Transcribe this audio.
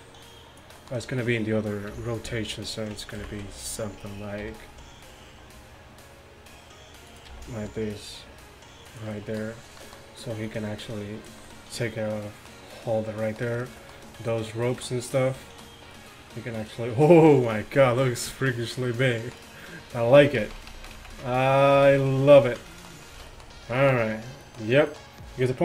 It's gonna be in the other rotation, so it's gonna be something like this right there, so he can actually take a hold right there, those ropes and stuff. You can actually, oh my god, looks freakishly big. I like it. I love it. Alright, yep.